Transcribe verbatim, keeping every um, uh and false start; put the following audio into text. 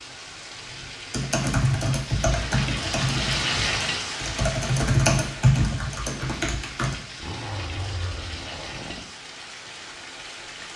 (no speech)